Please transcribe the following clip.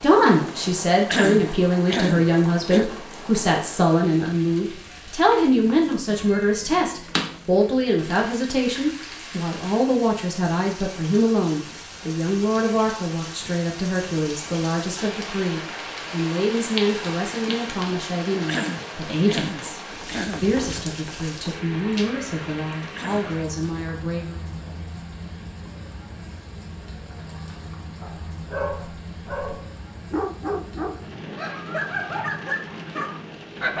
"John," she said, turning appealingly to her young husband, who sat sullen and unmoved, "tell him you meant no such murderous test," boldly and without hesitation, while all the watchers had eyes but for him alone, the young Lord of Arkell walked straight up to Hercules, the largest of the three, and laid his hand caressingly upon the shaggy mane. But Ajax, the fiercest of the three, took no notice of the lad. All girls admire bravery.